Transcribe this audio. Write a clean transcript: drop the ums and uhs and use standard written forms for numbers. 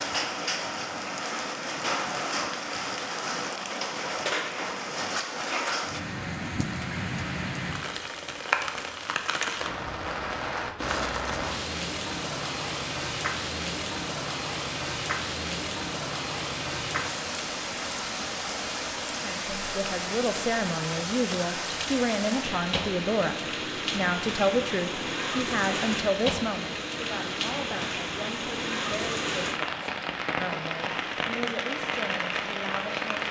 With as little ceremony as usual, he ran in upon Theodora. Now, to tell the truth, he had until this moment forgotten all about that young person's very existence. Oh no, he was at least going to allow the house